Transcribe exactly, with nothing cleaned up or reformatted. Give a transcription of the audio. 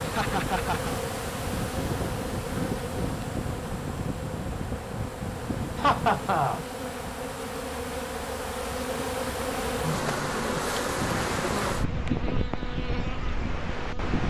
(no speech)